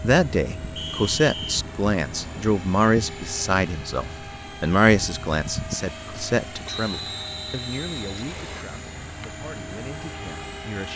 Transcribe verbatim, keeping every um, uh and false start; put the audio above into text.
That day, Cosette's glance drove Marius beside himself, and Marius's glance set Cosette to trembling. After nearly a week of travel, the party went into camp near a